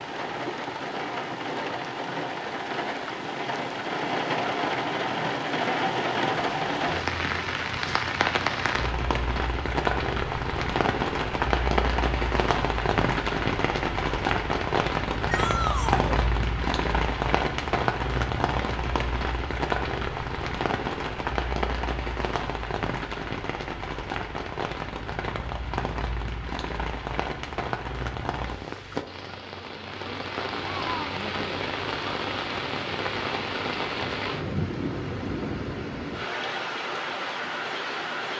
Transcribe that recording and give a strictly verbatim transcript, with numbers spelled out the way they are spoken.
(no speech)